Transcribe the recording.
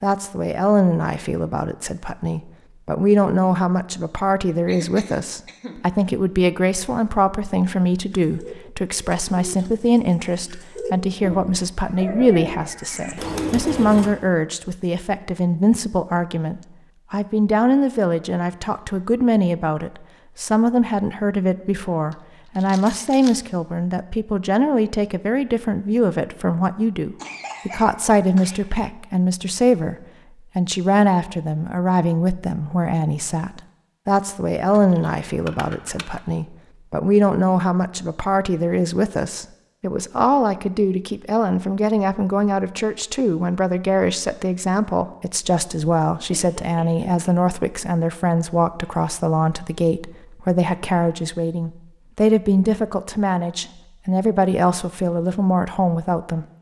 "That's the way Ellen and I feel about it," said Putney. "But we don't know how much of a party there is with us. I think it would be a graceful and proper thing for me to do, to express my sympathy and interest, and to hear what Mrs. Putney really has to say." Mrs. Munger urged with the effect of invincible argument, "I've been down in the village and I've talked to a good many about it. Some of them hadn't heard of it before, and I must say, Miss Kilburn, that people generally take a very different view of it from what you do." We caught sight of Mr. Peck and Mr. Saver, and she ran after them, arriving with them where Annie sat. "That's the way Ellen and I feel about it," said Putney. "But we don't know how much of a party there is with us." It was all I could do to keep Ellen from getting up and going out of church too, when Brother Garish set the example. "It's just as well," she said to Annie, as the Northwicks and their friends walked across the lawn to the gate, where they had carriages waiting. "They'd have been difficult to manage, and everybody else will feel a little more at home without them."